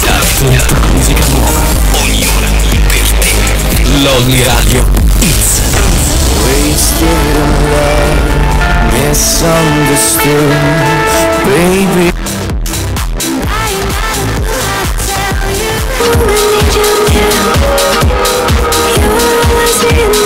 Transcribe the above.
Dazzle, musica nuova ogni ora per te. Lonely Radio Hits. Wasted in love, misunderstood, baby.